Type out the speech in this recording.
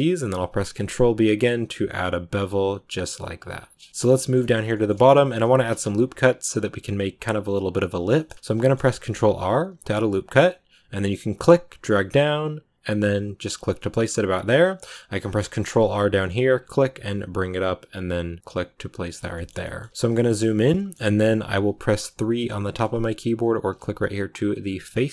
keys, and then I'll press Control B again to add a bevel just like that. So let's move down here to the bottom, and I want to add some loop cuts so that we can make kind of a little bit of a lip. So I'm going to press Control R to add a loop cut, and then you can click, drag down, and then just click to place it about there. I can press Control R down here, click and bring it up, and then click to place that right there. So I'm going to zoom in, and then I will press 3 on the top of my keyboard or click right here to the face